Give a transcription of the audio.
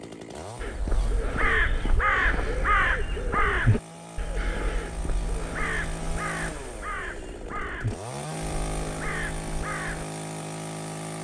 (no speech)